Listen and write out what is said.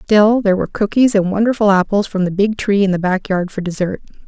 Still, there were cookies and wonderful apples from the big tree in the backyard for dessert.